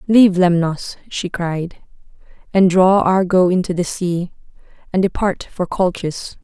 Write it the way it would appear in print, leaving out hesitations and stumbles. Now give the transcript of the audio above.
"Leave Lemnos," she cried, "and draw Argo into the sea, and depart for Colchis.